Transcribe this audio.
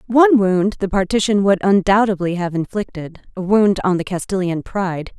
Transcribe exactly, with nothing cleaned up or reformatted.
One wound the partition would undoubtedly have inflicted, a wound on the Castilian pride,